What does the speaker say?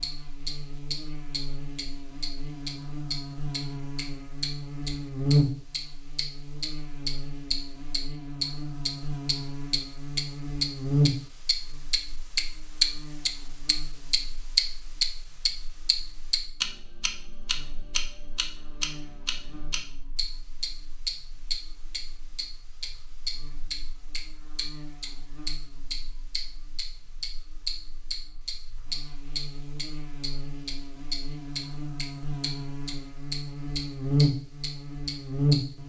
(no speech)